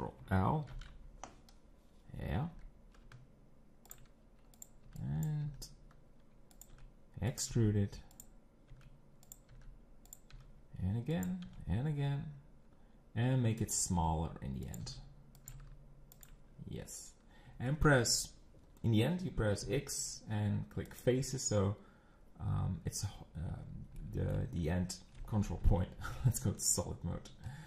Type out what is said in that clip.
L. Yeah. And extrude it. And again, and again. And make it smaller in the end. Yes. And press, in the end, you press X and click faces. So it's the end control point. Let's go to solid mode.